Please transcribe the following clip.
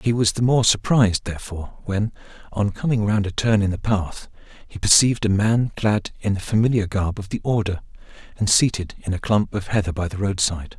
He was the more surprised, therefore, when, on coming round a turn in the path, he perceived a man clad in the familiar garb of the order, and seated in a clump of heather by the roadside.